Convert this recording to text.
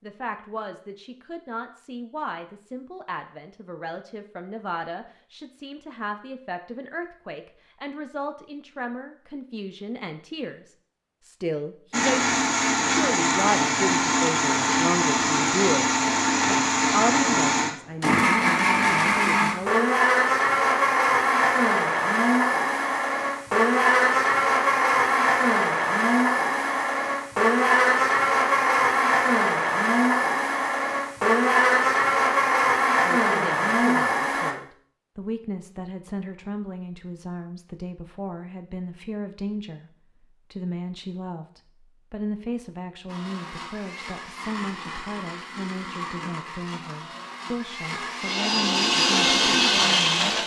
The fact was that she could not see why the simple advent of a relative from Nevada should seem to have the effect of an earthquake and result in tremor, confusion, and tears. Still, he waited. Surely Roddy didn't suppose there was longer to endure. All the emotions I knew. The weakness that had sent her trembling into his arms the day before had been the fear of danger to the man she loved, but in the face of actual need, the courage that was so much a part of her nature did not fail her. Bullshot, the